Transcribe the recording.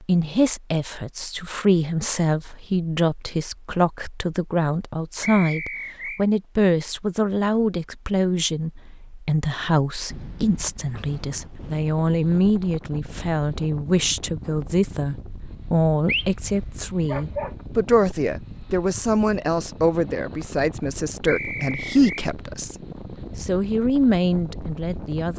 In his efforts to free himself, he dropped his clock to the ground outside, when it burst with a loud explosion, and the house instantly disappeared. They all immediately felt a wish to go thither, all except 3. But, Dorothea, there was someone else over there besides Mrs. Sturt, and he kept us. So he remained and let the others